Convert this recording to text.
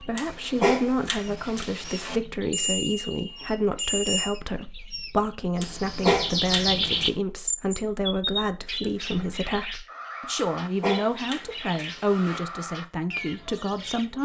Perhaps she would not have accomplished this victory so easily had not Toto helped her, barking and snapping at the bare legs of the imps until they were glad to flee from his attack. Sure, I even know how to pray, only just to say thank you to God sometimes.